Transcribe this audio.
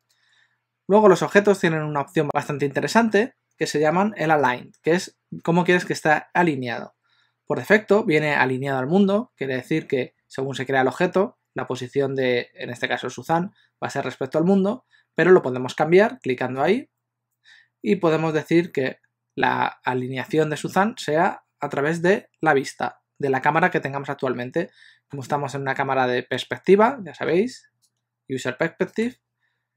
Luego los objetos tienen una opción bastante interesante que se llaman el Aligned, que es cómo quieres que esté alineado. Por defecto viene alineado al mundo, quiere decir que según se crea el objeto, la posición de, en este caso Suzanne, va a ser respecto al mundo, pero lo podemos cambiar clicando ahí y podemos decir que la alineación de Suzanne sea a través de la vista, de la cámara que tengamos actualmente. Como estamos en una cámara de perspectiva, ya sabéis, User Perspective,